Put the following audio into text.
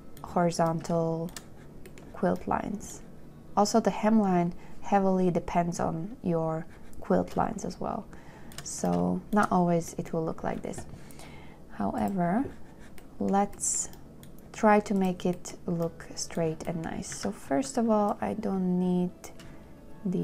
horizontal quilt lines. Also, the hemline heavily depends on your quilt lines as well, so not always it will look like this. However, let's try to make it look straight and nice. So first of all, I don't need